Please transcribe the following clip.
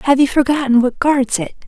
Have you forgotten what guards it?